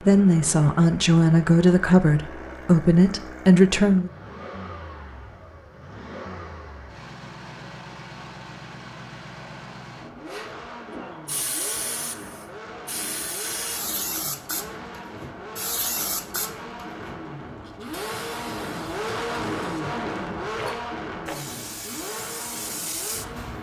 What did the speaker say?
Then they saw Aunt Joanna go to the cupboard, open it, and return.